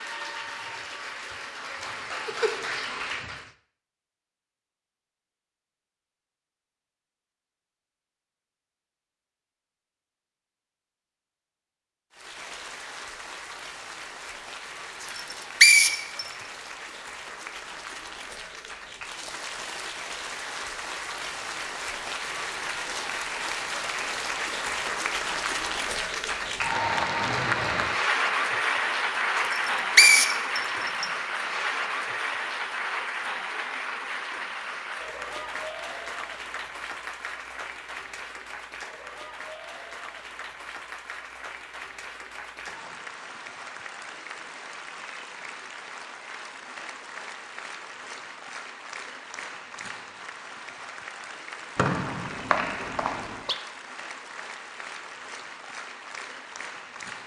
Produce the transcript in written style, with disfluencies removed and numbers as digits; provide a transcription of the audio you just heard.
(no speech)